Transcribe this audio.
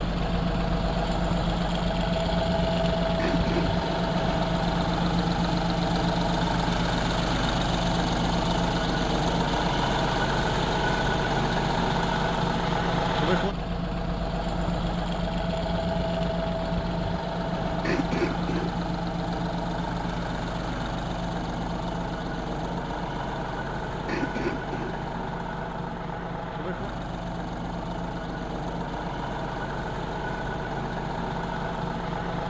(no speech)